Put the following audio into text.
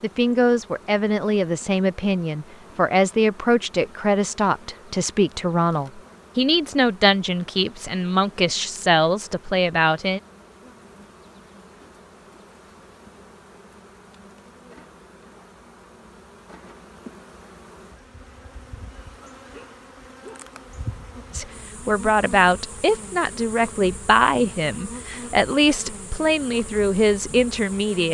The Fingos were evidently of the same opinion, for as they approached it, Kreta stopped to speak to Ronald. He needs no dungeon keeps and monkish cells to play about it. Were brought about, if not directly by him, at least plainly through his intermediate